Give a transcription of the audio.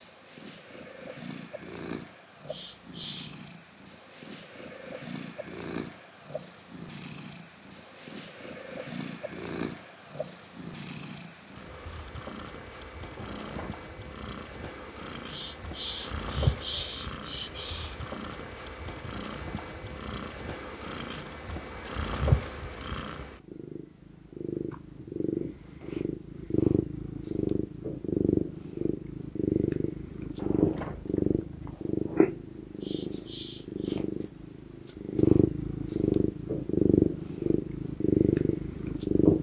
(no speech)